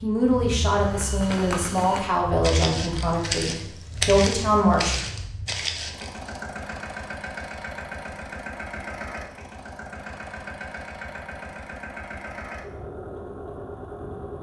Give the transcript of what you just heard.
He moodily shot at the scene in the small cow village on Quintana Creek, killed the town marshal.